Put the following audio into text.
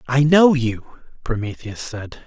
I know you, Prometheus said.